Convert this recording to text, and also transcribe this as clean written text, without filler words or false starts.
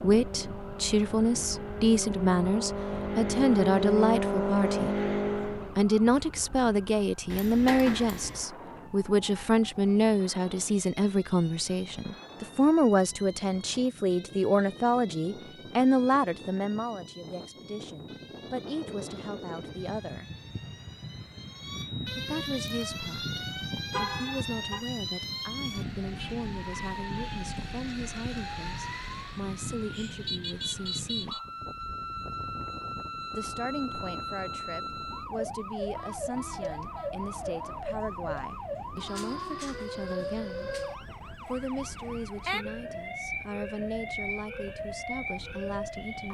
Wit, cheerfulness, decent manners attended our delightful party, and did not expel the gaiety and the merry jests with which a Frenchman knows how to season every conversation. The former was to attend chiefly to the ornithology, and the latter to the mammalogy of the expedition, but each was to help out the other. But that was his part, for he was not aware that I had been informed of his having witnessed from his hiding place my silly interview with C.C. The starting point for our trip was to be Asuncion in the state of Paraguay. We shall not forget each other again, for the mysteries which unite us are of a nature likely to establish a lasting intimacy.